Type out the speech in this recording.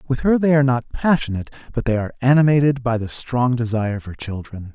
With her they are not passionate, but they are animated by the strong desire for children.